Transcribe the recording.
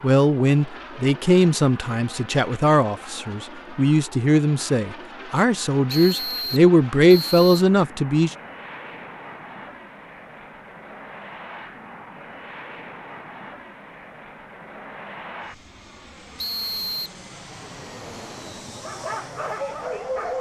Well, when they came sometimes to chat with our officers, we used to hear them say, "Our soldiers, they were brave fellows enough to be..."